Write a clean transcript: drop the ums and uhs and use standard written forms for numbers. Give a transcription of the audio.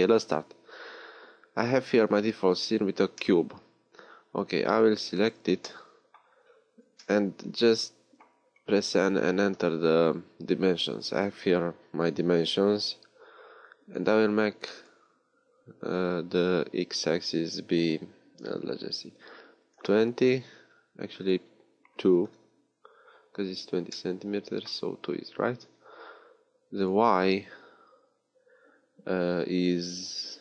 let's start. I have here my default scene with a cube. Okay, I will select it and just press N and enter the dimensions. I have here my dimensions, and I will make the x-axis be let's just see, 20, actually 2, because it's 20 centimeters, so 2 is right. The y is